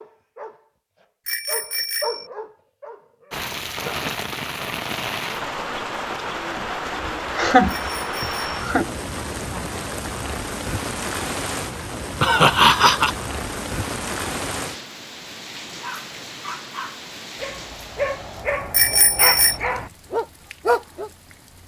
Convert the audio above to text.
(no speech)